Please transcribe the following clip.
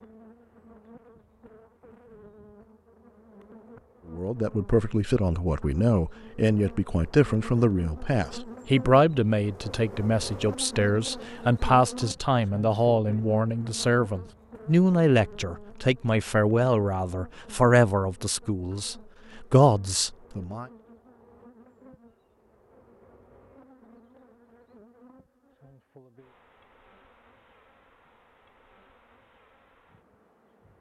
World that would perfectly fit onto what we know, and yet be quite different from the real past. He bribed a maid to take the message upstairs and passed his time in the hall in warning the servant. "Noon I lecture, take my farewell rather, forever of the schools. Gods!"